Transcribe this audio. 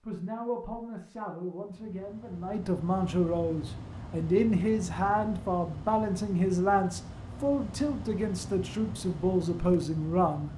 'Twas now upon the saddle once again the Knight of Mancha rose, and in his hand, far balancing his lance, full tilt against the troops of bulls opposing run,